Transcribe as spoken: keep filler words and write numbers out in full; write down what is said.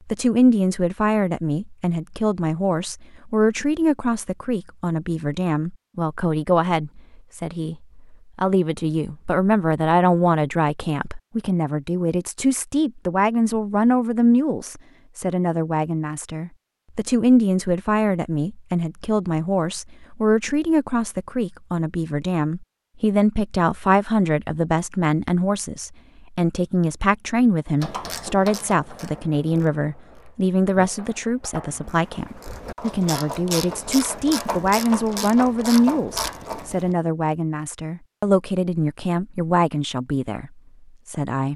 The two Indians who had fired at me and had killed my horse were retreating across the creek on a beaver dam. "Well, Cody, go ahead," said he. "I'll leave it to you, but remember that I don't want a dry camp." "We can never do it. It's too steep. The wagons will run over the mules," said another wagon master. The two Indians who had fired at me and had killed my horse were retreating across the creek on a beaver dam. He then picked out five hundred of the best men and horses, and taking his pack train with him, started south for the Canadian River, leaving the rest of the troops at the supply camp. "We can never do it. It's too steep. The wagons will run over the mules," said another wagon master. "Located in your camp, your wagon shall be there," said I.